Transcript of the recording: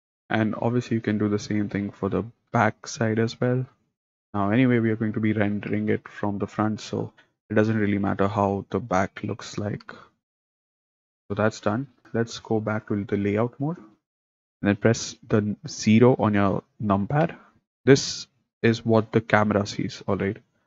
And obviously you can do the same thing for the back side as well. Now anyway, we are going to be rendering it from the front, so it doesn't really matter how the back looks like. So that's done. Let's go back to the layout mode and then press the 0 on your numpad. This is what the camera sees, alright.